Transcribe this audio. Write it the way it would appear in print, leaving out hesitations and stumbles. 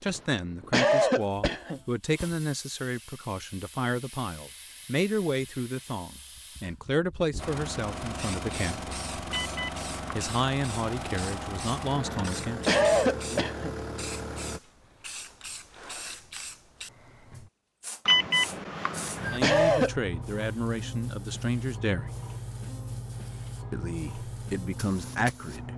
Just then, the cranky squaw, who had taken the necessary precaution to fire the pile, made her way through the throng and cleared a place for herself in front of the captain. His high and haughty carriage was not lost on his captain. Plainly betrayed their admiration of the stranger's daring. It becomes acrid